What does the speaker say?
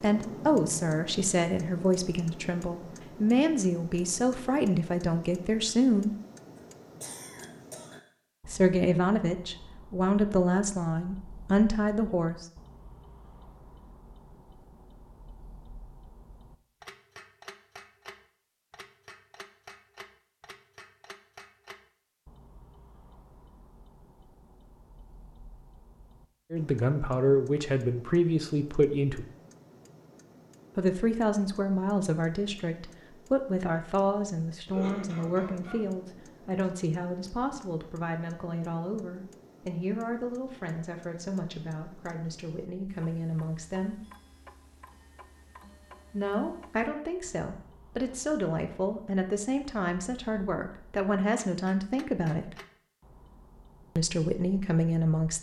And, "Oh, sir," she said, and her voice began to tremble, "Mamsie'll be so frightened if I don't get there soon." Sergey Ivanovich wound up the last line, untied the horse, the gunpowder which had been previously put into. For the 3,000 square miles of our district, what with our thaws and the storms and the work in the fields, I don't see how it is possible to provide medical aid all over. And here are the little friends I've heard so much about, cried Mr. Whitney, coming in amongst them. No, I don't think so. But it's so delightful, and at the same time such hard work, that one has no time to think about it. Mr. Whitney, coming in amongst